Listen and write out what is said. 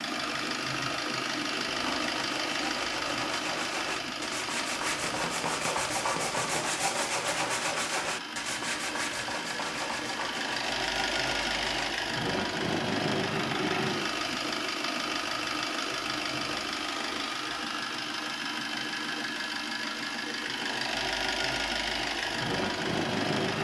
(no speech)